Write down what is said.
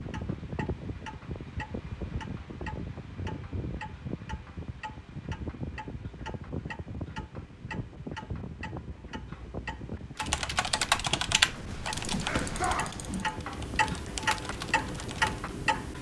(no speech)